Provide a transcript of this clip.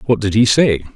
What did he say?